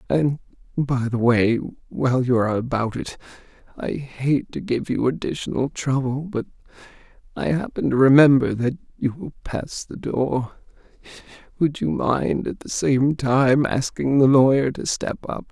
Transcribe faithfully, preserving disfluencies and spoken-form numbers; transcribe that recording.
And, by the way, while you're about it, I hate to give you additional trouble, but I happen to remember that you will pass the door. Would you mind at the same time asking the lawyer to step up